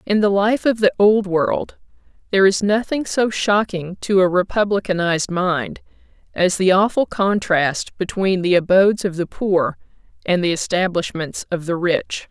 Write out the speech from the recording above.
In the life of the Old World, there is nothing so shocking to a republicanized mind as the awful contrast between the abodes of the poor and the establishments of the rich.